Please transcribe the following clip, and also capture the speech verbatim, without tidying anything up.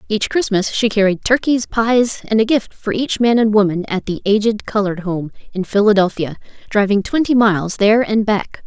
Each Christmas, she carried turkeys, pies, and a gift for each man and woman at the Aged Colored Home in Philadelphia, driving twenty miles there and back.